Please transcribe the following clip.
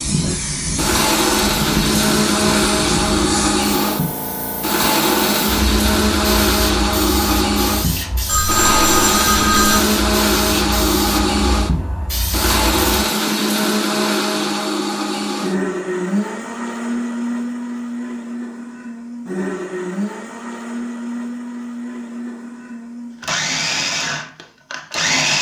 (no speech)